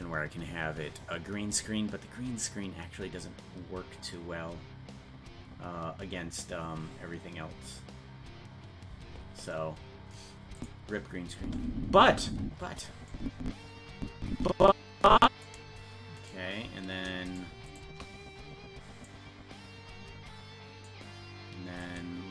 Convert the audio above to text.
where I can have it a green screen, but the green screen actually doesn't work too well against everything else. So, rip green screen. But, okay, and then